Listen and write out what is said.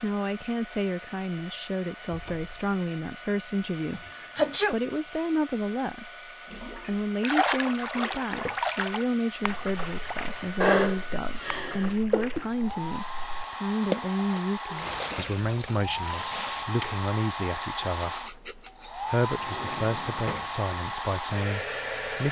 No, I can't say your kindness showed itself very strongly in that first interview, but it was there nevertheless. And when Lady Jane led me back, your real nature asserted itself, as it always does, and you were kind to me. Kind as only you can. As remained motionless, looking uneasily at each other, Herbert was the first to break the silence by saying,